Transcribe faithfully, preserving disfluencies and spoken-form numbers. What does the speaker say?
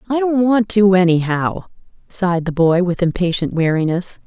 I don't want to anyhow, sighed the boy with impatient weariness.